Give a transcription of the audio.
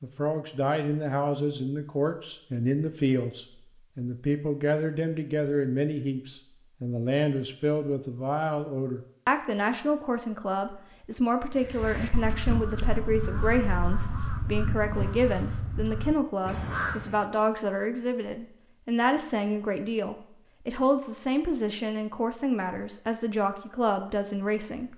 The frogs died in the houses, in the courts, and in the fields, and the people gathered them together in many heaps, and the land was filled with a vile odor. The National Coursing Club is more particular in connection with the pedigrees of greyhounds being correctly given than the Kennel Club is about dogs that are exhibited, and that is saying a great deal. It holds the same position in coursing matters as the Jockey Club does in racing.